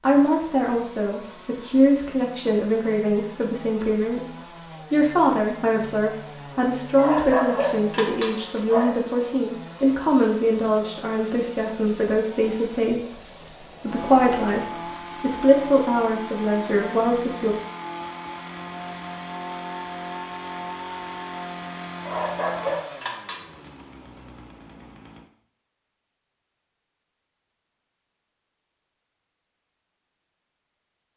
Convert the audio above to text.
I remarked there also a curious collection of engravings of the same period. Your father, I observed, had a strong predilection for the age of Louis XIV. In common we indulged our enthusiasm for those days of faith, of the quiet life, its blissful hours of leisure well secured.